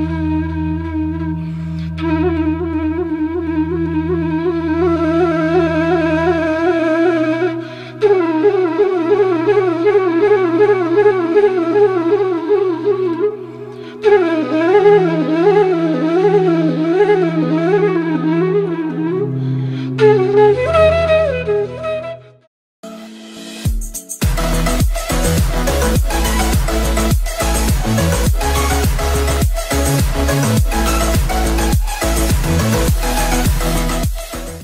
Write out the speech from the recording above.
(no speech)